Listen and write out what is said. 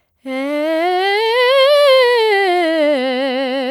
(no speech)